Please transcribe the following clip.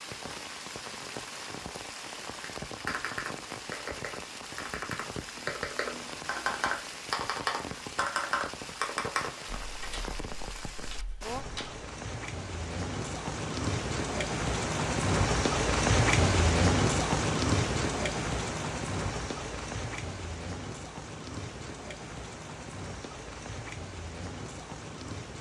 (no speech)